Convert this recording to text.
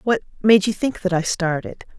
What made you think that I started?